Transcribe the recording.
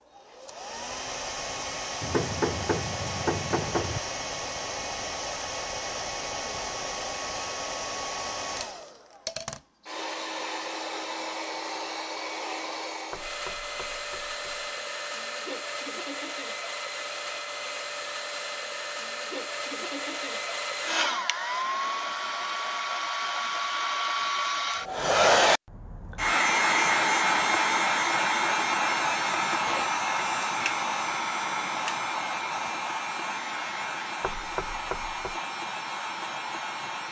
(no speech)